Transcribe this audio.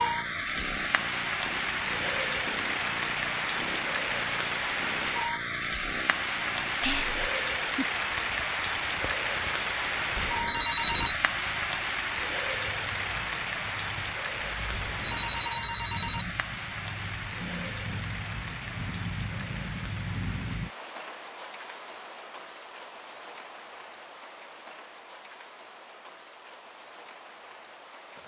(no speech)